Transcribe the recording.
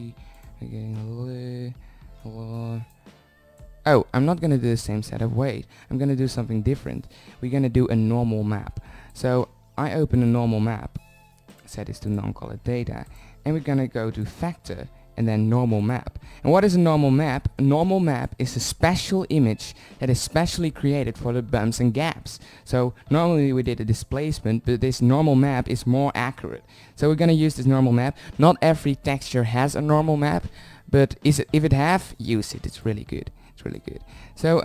Getting a little... Oh, I'm not gonna do the same setup. Wait, I'm gonna do something different. We're gonna do a normal map. So I open a normal map, set this to non-colored data, and we're gonna go to Vector and then normal map. And what is a normal map? A normal map is a special image that is specially created for the bumps and gaps. So normally we did a displacement, but this normal map is more accurate. So we're gonna use this normal map. Not every texture has a normal map, but if it have, use it. It's really good. It's really good. So